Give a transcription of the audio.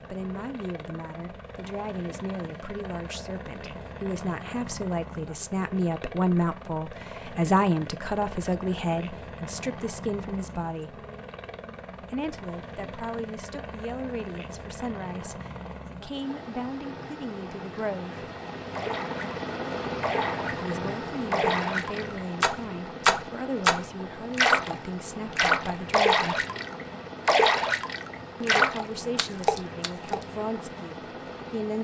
But in my view of the matter, the dragon is merely a pretty large serpent, who is not half so likely to snap me up at one mouthful as I am to cut off his ugly head and strip the skin from his body. An antelope that probably mistook the yellow radiance for sunrise came bounding fleetingly through the grove. It was well for me that I am favorably inclined, for otherwise you would hardly escape being snapped up by the dragon. We had a conversation this evening with Count Vronsky. He